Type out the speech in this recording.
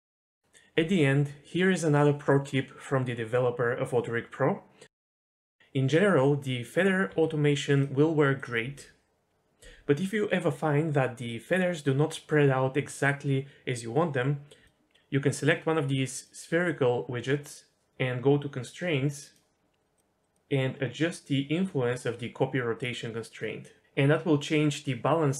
At the end, here is another pro tip from the developer of Autorig Pro. In general, the feather automation will work great, but if you ever find that the feathers do not spread out exactly as you want them, you can select one of these spherical widgets and go to Constraints and adjust the influence of the copy rotation constraint. And that will change the balance